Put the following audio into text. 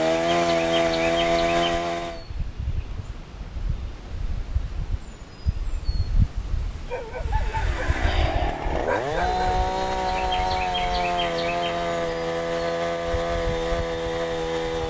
(no speech)